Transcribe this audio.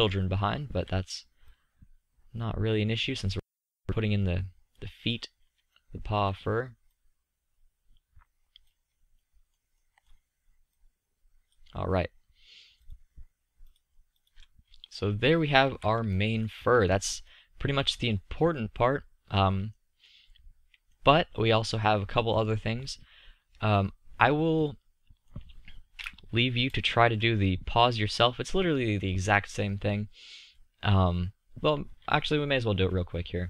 children behind, but that's not really an issue since we're putting in the feet, the paw fur. Alright. So there we have our main fur. That's pretty much the important part. But we also have a couple other things. I will leave you to try to do the paws yourself. It's literally the exact same thing. Well, actually, we may as well do it real quick here.